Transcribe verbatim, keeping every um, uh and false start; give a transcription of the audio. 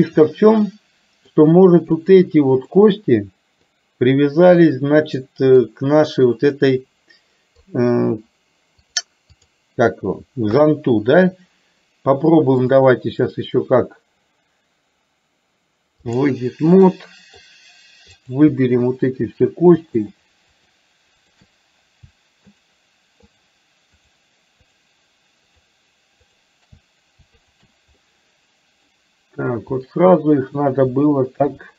Фишка в чем? Что может вот эти вот кости привязались, значит, к нашей вот этой, э, как его, зонту, да? Попробуем, давайте сейчас еще как выйдет мод. Выберем вот эти все кости. Так, вот сразу их надо было так